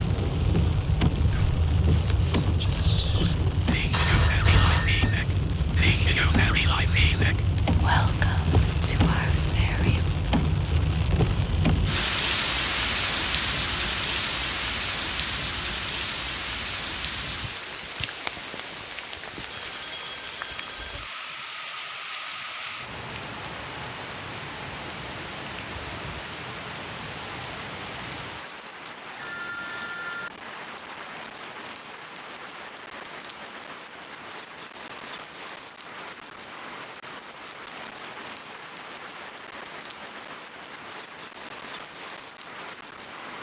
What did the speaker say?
Welcome to our fairy.